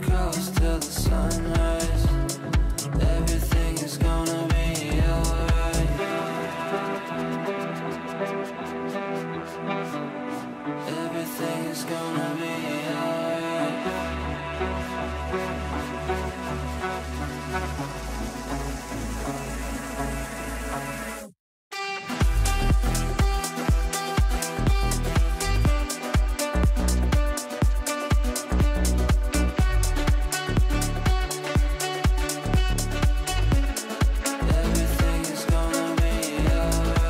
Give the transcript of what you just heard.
close till the sunrise. Everything is gonna be alright. Everything is gonna be alright. Everything is gonna be alright.